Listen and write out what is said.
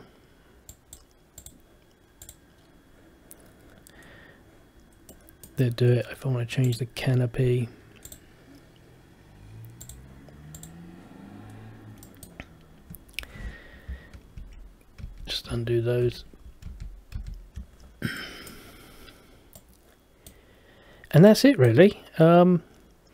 that do it. If I want to change the canopy, just undo those. And that's it really.